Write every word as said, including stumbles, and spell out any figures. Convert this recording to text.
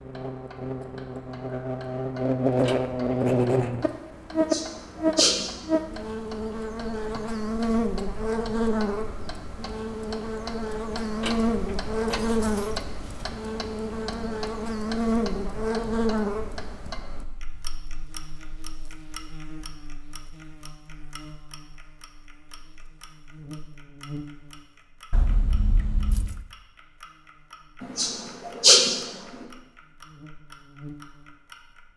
(no speech)